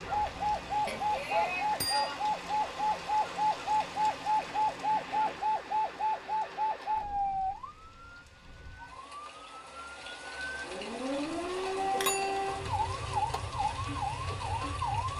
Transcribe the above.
(no speech)